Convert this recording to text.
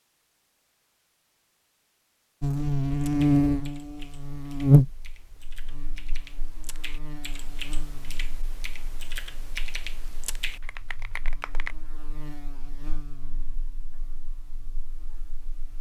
(no speech)